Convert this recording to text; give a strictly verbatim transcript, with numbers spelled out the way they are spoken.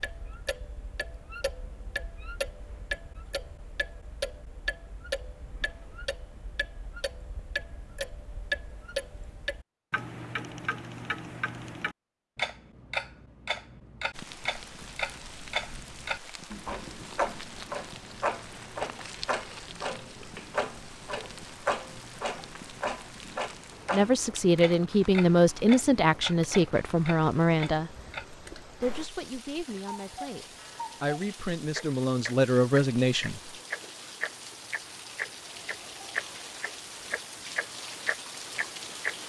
Never succeeded in keeping the most innocent action a secret from her Aunt Miranda. They're just what you gave me on my plate. I reprint Mister Malone's letter of resignation.